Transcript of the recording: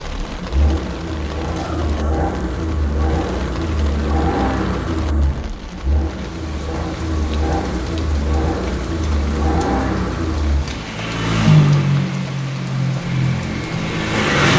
(no speech)